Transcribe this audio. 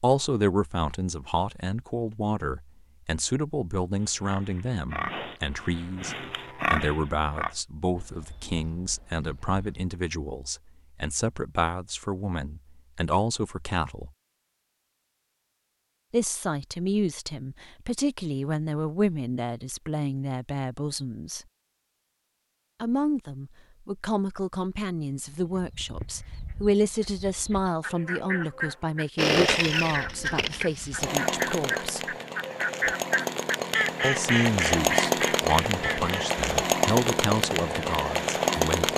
Also, there were fountains of hot and cold water, and suitable buildings surrounding them, and trees, and there were baths, both of the kings and of private individuals, and separate baths for women, and also for cattle. This sight amused him, particularly when there were women there displaying their bare bosoms. Among them were comical companions of the workshops, who elicited a smile from the onlookers by making witty remarks about the faces of each corpse. All-seeing Zeus, wanting to punish them, held a council of the gods, and when he